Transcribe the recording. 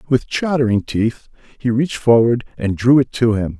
With chattering teeth, he reached forward and drew it to him.